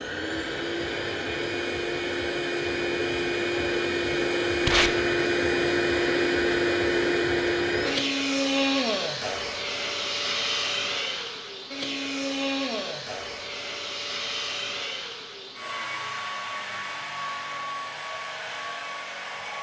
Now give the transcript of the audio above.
(no speech)